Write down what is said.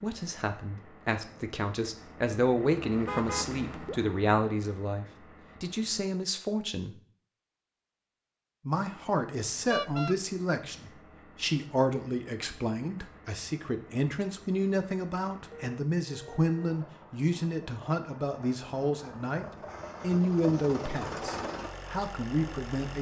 "What has happened?" asked the Countess, as though awakening from a sleep to the realities of life. "Did you say a misfortune?" "My heart is set on this election," she ardently explained. "A secret entrance we knew nothing about, and the Misses Quinlan using it to hunt about these halls at night. Innuendo pass. How can we prevent a